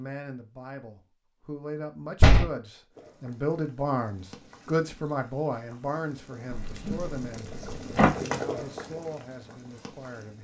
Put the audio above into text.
man in the Bible who laid up much goods and builded barns, goods for my boy and barns for him to store them in. And now his soul has been required of